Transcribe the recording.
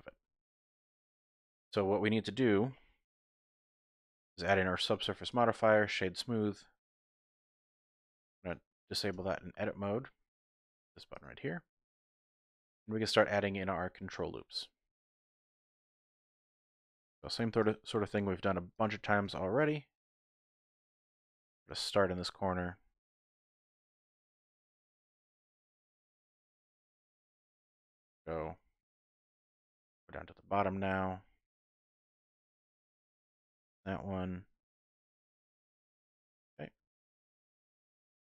of it. So what we need to do is add in our subsurface modifier, shade smooth. I'm going to disable that in edit mode, this button right here. And we can start adding in our control loops. So same sort of thing we've done a bunch of times already. Let's start in this corner. Go down to the bottom now. That one. Okay.